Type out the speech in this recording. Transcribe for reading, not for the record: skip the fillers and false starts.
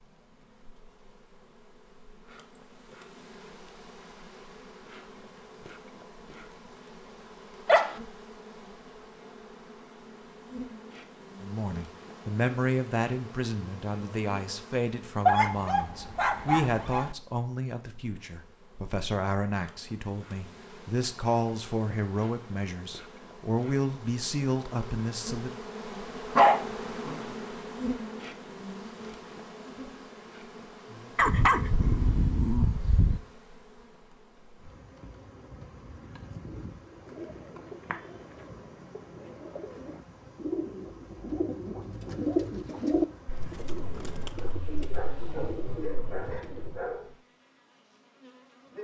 Morning. The memory of that imprisonment under the ice faded from our minds. We had thoughts only of the future. Professor Aronnax, he told me, this calls for heroic measures, or we'll be sealed up in this solid.